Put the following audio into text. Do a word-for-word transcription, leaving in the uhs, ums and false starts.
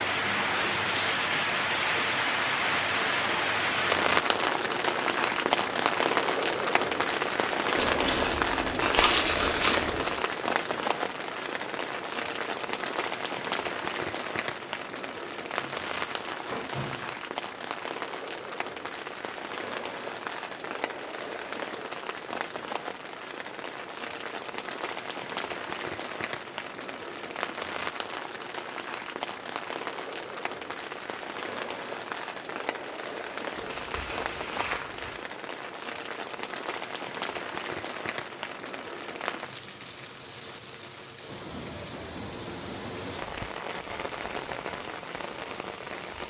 (no speech)